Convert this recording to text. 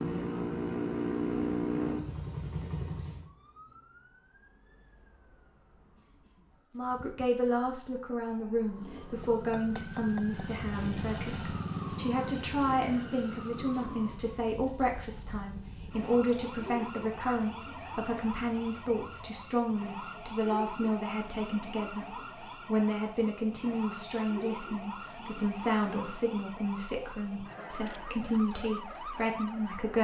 Margaret gave a last look around the room before going to summon Mr. Hare and Frederick. She had to try and think of little nothings to say all breakfast time in order to prevent the recurrence of her companion's thoughts too strongly to the last meal they had taken together, when there had been a continual strained listening for some sound or signal from the sick room. "Continued he, reddening like a girl.